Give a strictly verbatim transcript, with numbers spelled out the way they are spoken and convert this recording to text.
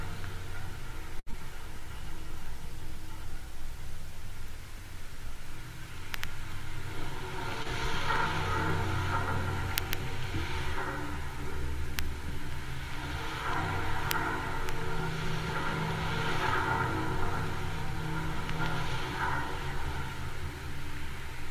(no speech)